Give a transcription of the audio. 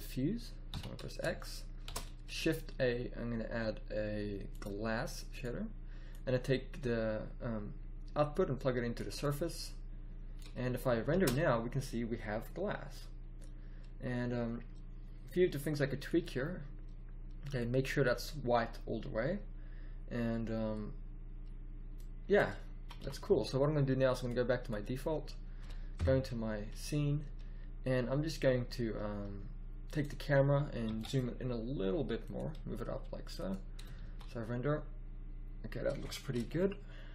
diffuse. So I'm going to press X, Shift A, I'm going to add a glass shader, and I take the output and plug it into the surface. And if I render now, we can see we have glass. And a few of the things I could tweak here. Okay, make sure that's white all the way. And yeah, that's cool. So what I'm going to do now is I'm going to go back to my default, go into my scene, and I'm just going to take the camera and zoom it in a little bit more, move it up like so. So I render. Okay, that looks pretty good.